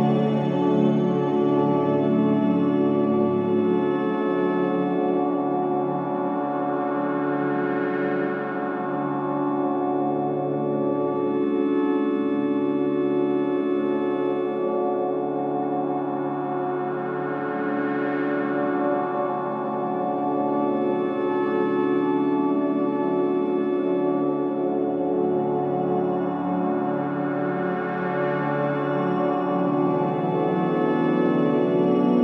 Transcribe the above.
(no speech)